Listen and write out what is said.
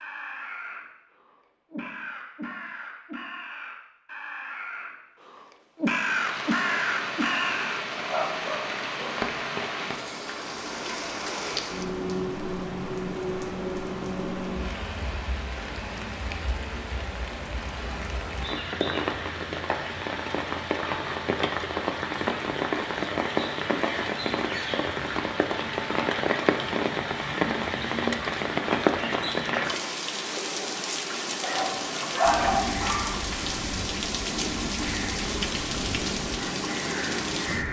(no speech)